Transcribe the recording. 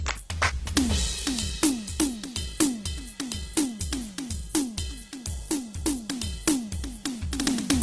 (no speech)